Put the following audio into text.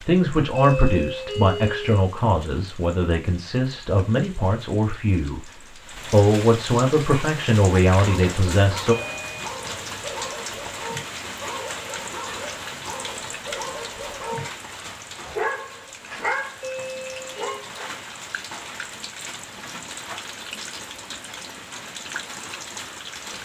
Things which are produced by external causes, whether they consist of many parts or few, or whatsoever perfection or reality they possess, so